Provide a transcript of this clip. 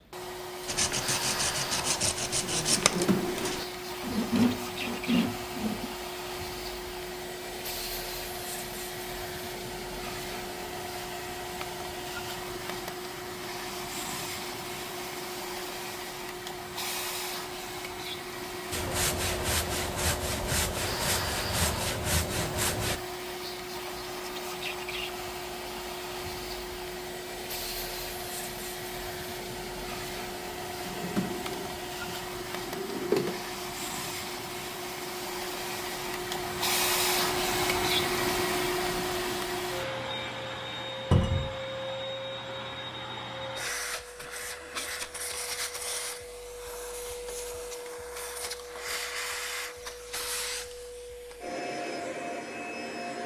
(no speech)